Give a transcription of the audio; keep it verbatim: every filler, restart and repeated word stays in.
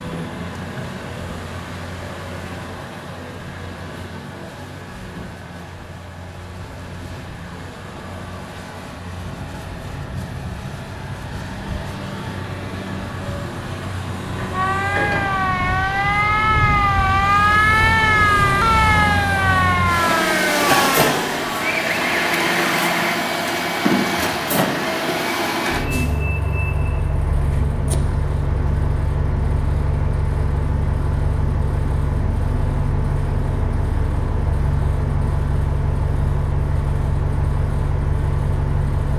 (no speech)